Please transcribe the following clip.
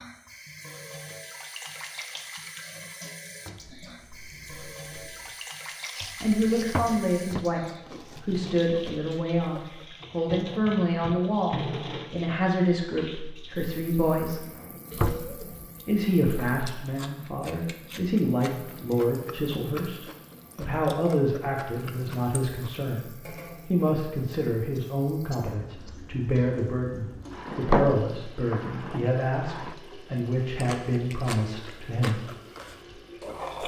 And he looked fondly at his wife, who stood a little way off, holding firmly on the wall, in a hazardous group, her 3 boys. Is he a fast man, Father? Is he like Lord Chislehurst? But how others acted was not his concern. He must consider his own competence to bear the burden, the perilous burden he had asked, and which had been promised to him.